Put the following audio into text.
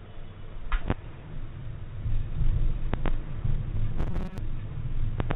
(no speech)